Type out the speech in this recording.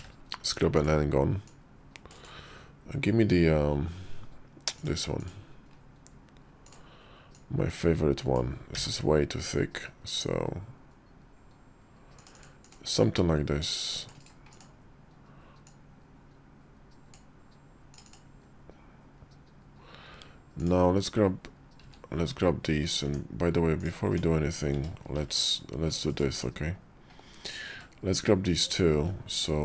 Let's grab a landing gun. And give me the this one. My favorite one. This is way too thick, so something like this. Now let's grab these, and by the way, before we do anything, let's do this, okay? Let's grab these two. So